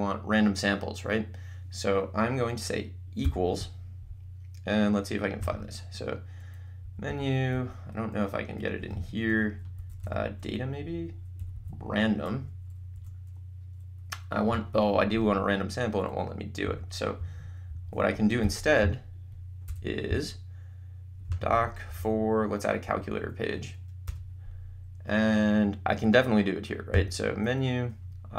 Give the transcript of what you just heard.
want random samples, right? So I'm going to say equals, and let's see if I can find this. So menu, I don't know if I can get it in here. Data maybe, random. I do want a random sample and it won't let me do it. So what I can do instead is doc for, let's add a calculator page. And I can definitely do it here, right? So menu,